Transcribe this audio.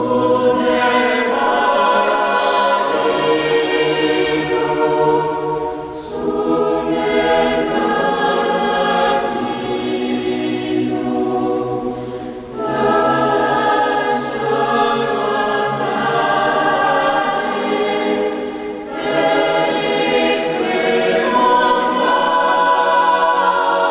(no speech)